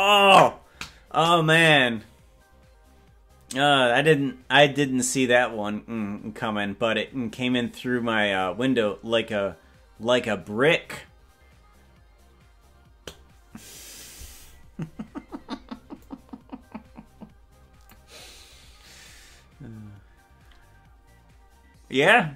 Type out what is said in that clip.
Oh man. I didn't see that one coming, but it came in through my window like a brick. Yeah,